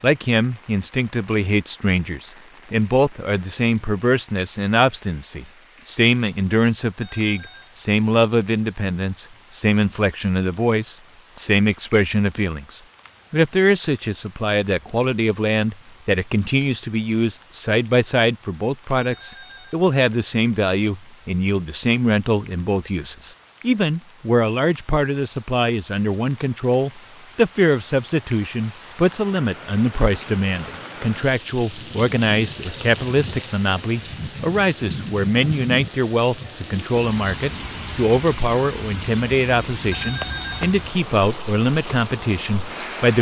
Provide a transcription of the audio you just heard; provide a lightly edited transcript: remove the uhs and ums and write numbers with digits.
Like him, he instinctively hates strangers, and both are the same perverseness and obstinacy, same endurance of fatigue, same love of independence, same inflection of the voice, same expression of feelings. But if there is such a supply of that quality of land that it continues to be used side by side for both products, it will have the same value and yield the same rental in both uses. Even where a large part of the supply is under one control, the fear of substitution puts a limit on the price demanded. Contractual, organized, or capitalistic monopoly arises where men unite their wealth to control a market, to overpower or intimidate opposition, and to keep out or limit competition by the